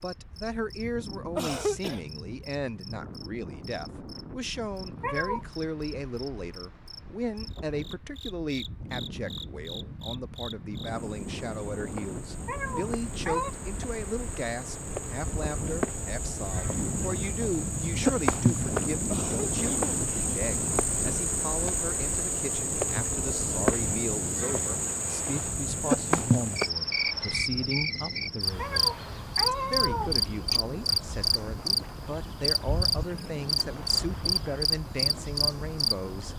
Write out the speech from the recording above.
but that her ears were only seemingly and not really deaf was shown very clearly a little later when, at a particularly abject wail on the part of the babbling shadow at her heels, Billy choked into a little gasp, half laughter, half sob. For you surely do forgive me, don't you? He begged, as he followed her into the kitchen after the sorry meal was over. Speak responsive encore, proceeding up the road. Very good of you, Polly, said Dorothy, but there are other things that would suit me better than dancing on rainbows.